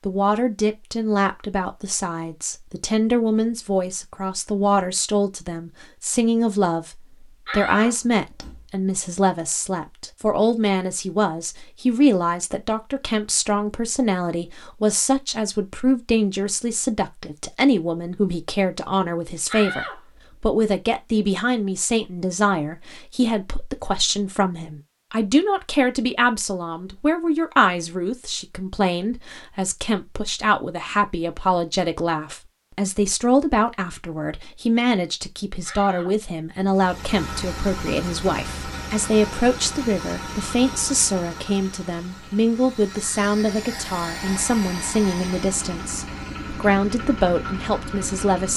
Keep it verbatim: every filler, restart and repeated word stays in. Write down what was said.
The water dipped and lapped about the sides. The tender woman's voice across the water stole to them, singing of love. Their eyes met, and Missus Levis slept. For old man as he was, he realized that Doctor Kemp's strong personality was such as would prove dangerously seductive to any woman whom he cared to honor with his favor. But with a get-thee-behind-me Satan desire, he had put the question from him. "I do not care to be Absalomed. Where were your eyes, Ruth?" she complained, as Kemp pushed out with a happy, apologetic laugh. As they strolled about afterward, he managed to keep his daughter with him and allowed Kemp to appropriate his wife. As they approached the river, the faint susurra came to them, mingled with the sound of a guitar and someone singing in the distance. Grounded the boat and helped Missus Levis